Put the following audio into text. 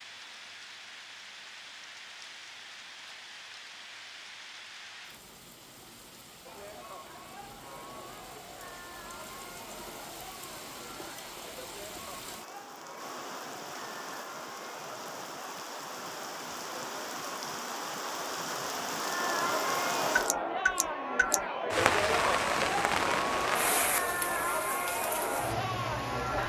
(no speech)